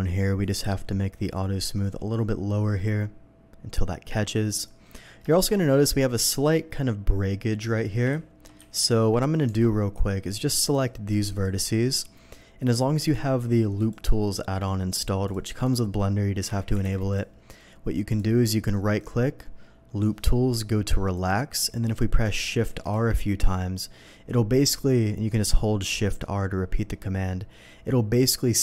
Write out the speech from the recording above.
Here we just have to make the auto smooth a little bit lower here until that catches. You're also going to notice we have a slight kind of breakage right here. So what I'm going to do real quick is just select these vertices, and as long as you have the Loop Tools add-on installed, which comes with Blender, you just have to enable it. What you can do is you can right click, Loop Tools, go to Relax, and then if we press Shift R a few times, it'll basically, you can just hold Shift R to repeat the command, it'll basically